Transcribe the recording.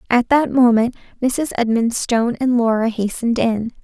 At that moment, Mrs. Edmondstone and Laura hastened in.